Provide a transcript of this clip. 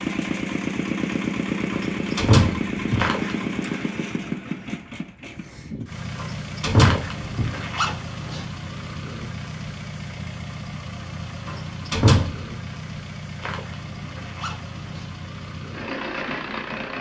(no speech)